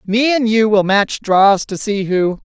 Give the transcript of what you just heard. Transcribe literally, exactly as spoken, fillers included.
Me and you will match draws to see who